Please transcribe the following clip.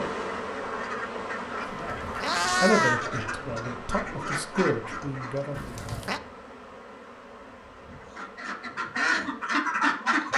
Elevator pit, while the top of the skirt being got up.